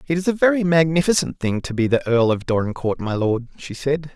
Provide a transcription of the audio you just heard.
"It is a very magnificent thing to be the Earl of Dorincourt, my lord," she said.